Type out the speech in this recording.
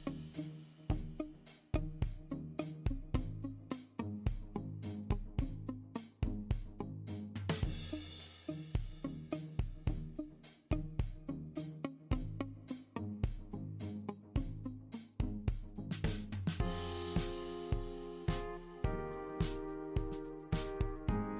(no speech)